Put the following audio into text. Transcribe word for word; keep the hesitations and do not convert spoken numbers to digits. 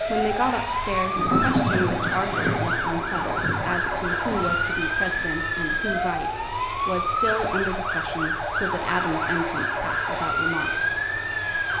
When they got upstairs, the question which Arthur had left unsettled, as to who was to be president and who vice, was still under discussion, so that Adam's entrance passed without remark.